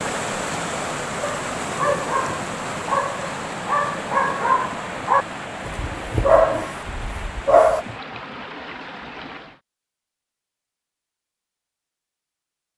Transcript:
(no speech)